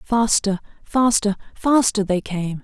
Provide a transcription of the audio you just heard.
Faster, faster, faster they came.